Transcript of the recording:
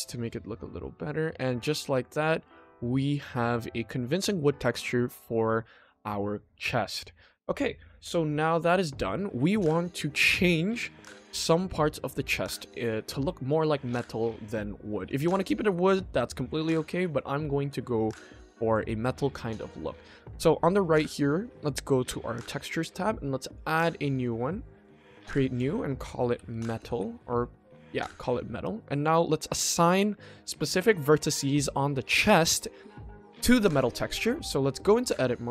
to make it look a little better. And just like that, we have a convincing wood texture for our chest. Okay, so now that is done, we want to change some parts of the chest to look more like metal than wood. If you want to keep it a wood, that's completely okay, but I'm going to go for a metal kind of look. So on the right here, let's go to our textures tab and let's add a new one. Create new and call it metal, or yeah, call it metal. And now let's assign specific vertices on the chest to the metal texture. So let's go into edit mode.